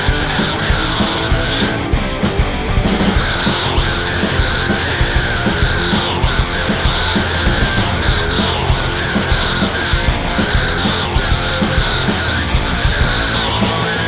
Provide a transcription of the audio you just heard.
(no speech)